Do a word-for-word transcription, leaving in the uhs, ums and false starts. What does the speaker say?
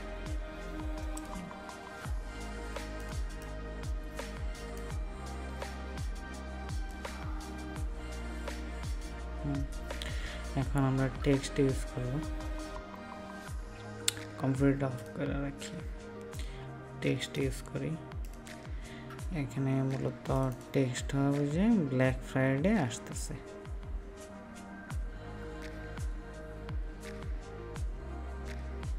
এখন আমরা text use করব কম্পিউটার অফ করে রাখি টেক্সট ইউজ করি এখানে মূলত টেক্সট হবে যে ব্ল্যাক ফ্রাইডে আসতেছে